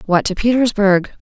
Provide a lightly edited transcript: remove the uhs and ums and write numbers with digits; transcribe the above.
What to Petersburg?